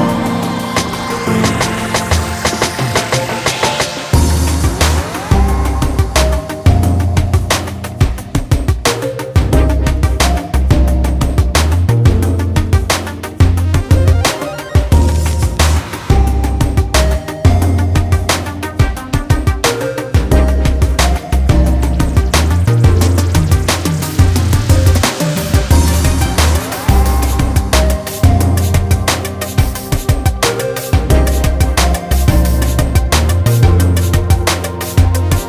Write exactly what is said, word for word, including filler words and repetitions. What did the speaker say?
(no speech)